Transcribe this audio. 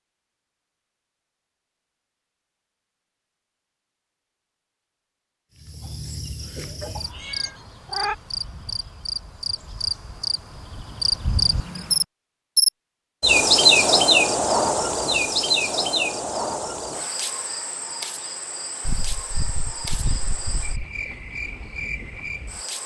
(no speech)